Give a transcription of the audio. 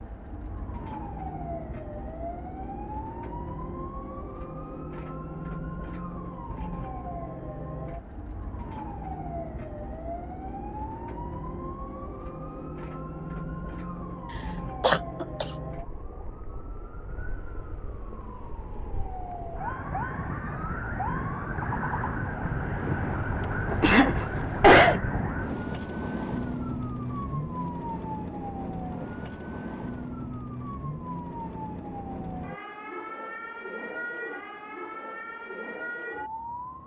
(no speech)